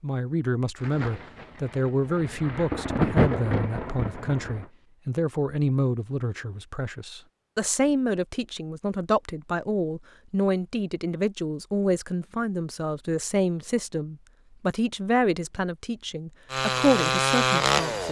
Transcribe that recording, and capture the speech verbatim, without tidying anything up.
My reader must remember that there were very few books to be had then in that part of country, and therefore any mode of literature was precious. The same mode of teaching was not adopted by all, nor indeed did individuals always confine themselves to the same system, but each varied his plan of teaching according to circumstances.